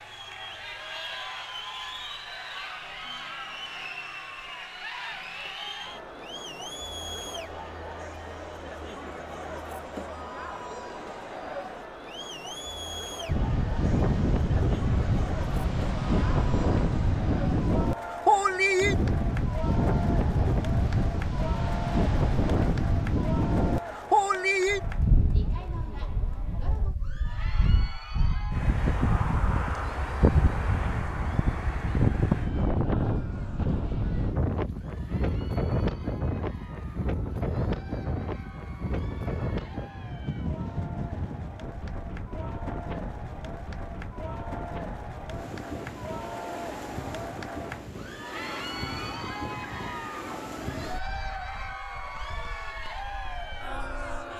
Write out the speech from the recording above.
(no speech)